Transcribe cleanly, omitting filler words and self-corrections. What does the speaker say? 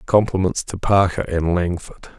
Compliments to Parker and Langford.